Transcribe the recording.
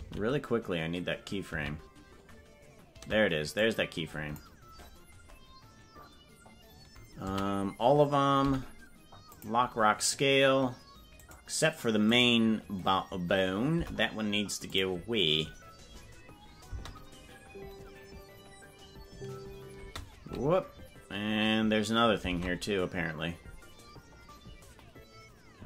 Really quickly, I need that keyframe. There it is. There's that keyframe. All of them. Lock, rock, scale. Except for the main bone. That one needs to go away. Whoop. And there's another thing here too, apparently.